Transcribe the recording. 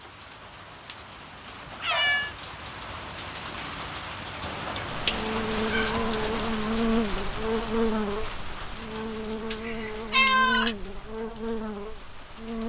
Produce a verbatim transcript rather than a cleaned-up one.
(no speech)